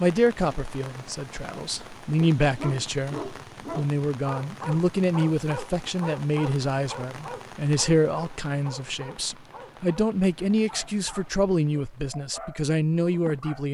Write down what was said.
"My dear Copperfield," said Traddles, leaning back in his chair when they were gone, and looking at me with an affection that made his eyes red, and his hair all kinds of shapes. "I don't make any excuse for troubling you with business, because I know you are deeply